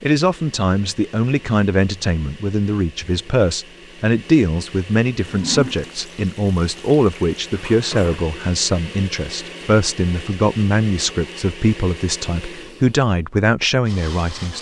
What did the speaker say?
It is oftentimes the only kind of entertainment within the reach of his purse, and it deals with many different subjects, in almost all of which the pure cerebral has some interest. First, in the forgotten manuscripts of people of this type who died without showing their writings